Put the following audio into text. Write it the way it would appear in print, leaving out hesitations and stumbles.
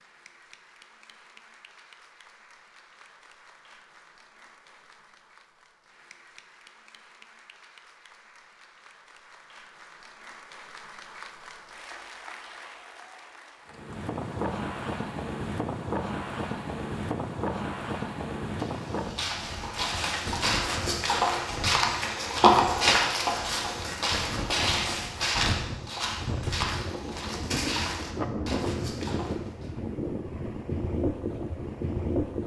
(no speech)